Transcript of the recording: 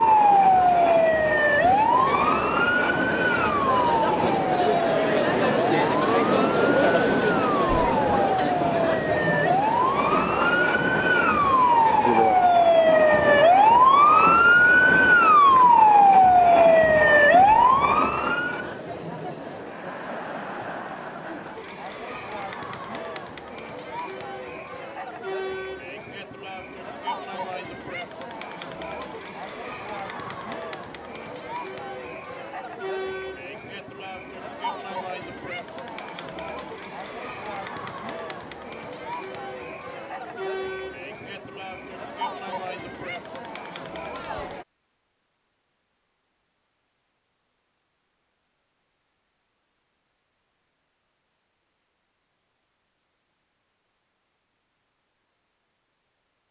(no speech)